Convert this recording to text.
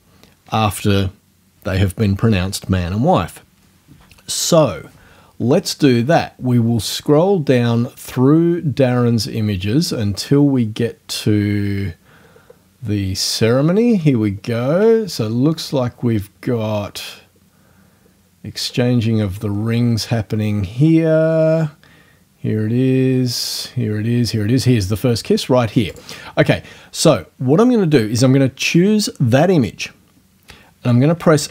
after they have been pronounced man and wife. So let's do that. We will scroll down through Darren's images until we get to the ceremony. Here we go. So it looks like we've got exchanging of the rings happening here. Here it is, here it is, here it is. Here's the first kiss right here. Okay, so what I'm going to do is I'm going to choose that image. And I'm going to press